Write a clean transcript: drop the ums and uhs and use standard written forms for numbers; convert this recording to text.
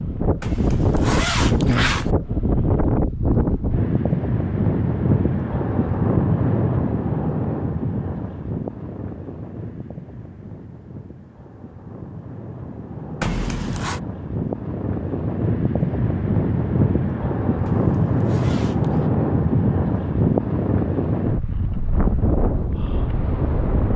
(no speech)